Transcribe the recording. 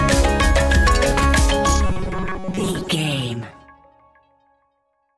(no speech)